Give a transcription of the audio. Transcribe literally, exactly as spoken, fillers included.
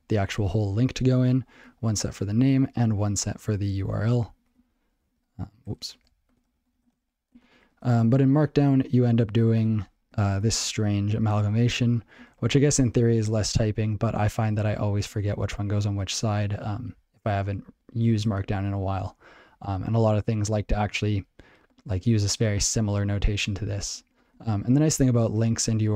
the actual whole link to go in, one set for the name, and one set for the U R L. Uh, whoops. Um, but in Markdown, you end up doing uh, this strange amalgamation, which I guess in theory is less typing, but I find that I always forget which one goes on which side um, if I haven't used Markdown in a while. Um, and a lot of things like to actually like use this very similar notation to this. Um, and the nice thing about links and U R Ls